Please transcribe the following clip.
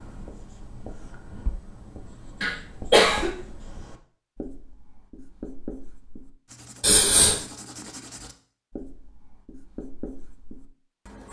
(no speech)